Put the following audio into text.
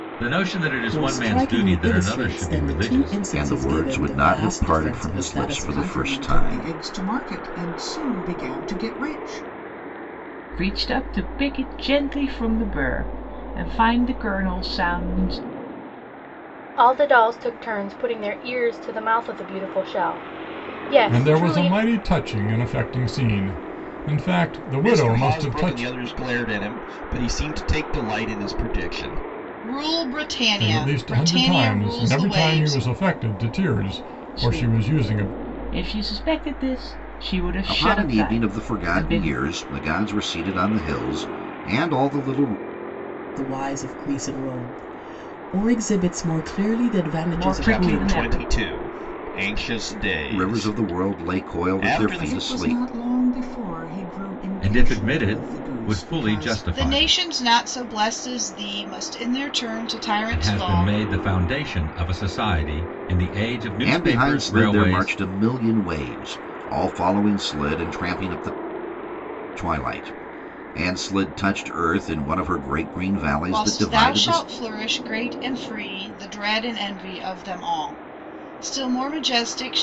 The notion that it is one man's duty that another should be religious, and the words would not have parted from his lips for the first time. Eggs to market and soon began to get rich. Reached up to pick it gently from the burr and find the kernel sound. All the dolls took turns putting their ears to the mouth of the beautiful shell. Yes, and there was a mighty touching and affecting scene. In fact, the widow must have touched. The others glared at him, but he seemed to take delight in his prediction. Rule Britannia. At least 100 times, and every time he was affected to tears, or she was using a... If she suspected this, she would have shut up. Upon an evening of the forgotten years, the gods were seated on the hills, and all the little... The wise of Greece and Rome, or exhibits more clearly the advantages of Chapter 22. Anxious days. Rivers of the world lay coiled at their feet asleep. Not long before he grew impatient, and if admitted, was fully justified. The nations not so blessed as thee must in their turn to tyrants fall. Has been made the foundation of a society in the age of newspapers, and behind Slid there marched 1,000,000 waves, all following Slid and tramping up the twilight. And Slid touched earth in one of her great green valleys that divided thou shalt flourish great and free, the dread and envy of them all. Still more majestic